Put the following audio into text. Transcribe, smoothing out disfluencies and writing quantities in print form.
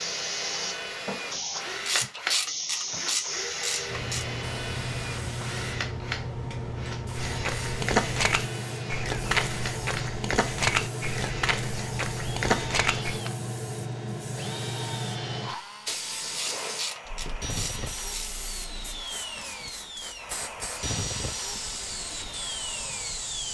(no speech)